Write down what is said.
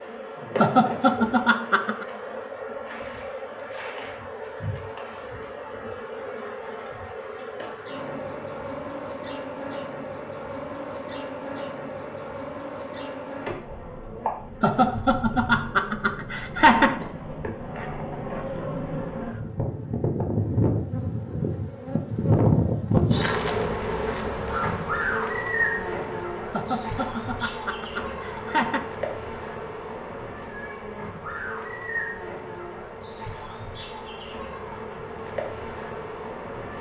(no speech)